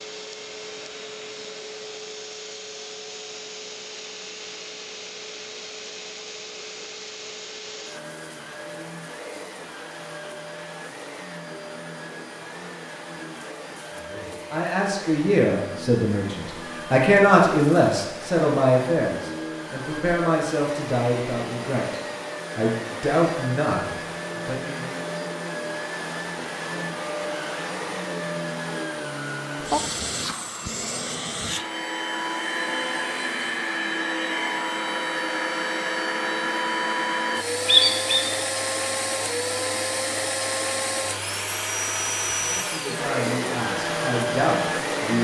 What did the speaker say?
I ask a year, said the merchant. I cannot, in less, settle my affairs, and prepare myself to die without regret. I doubt not, but... I doubt